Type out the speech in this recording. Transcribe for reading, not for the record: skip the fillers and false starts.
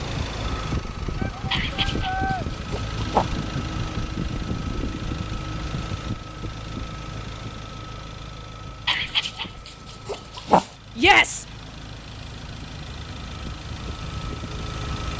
Yes!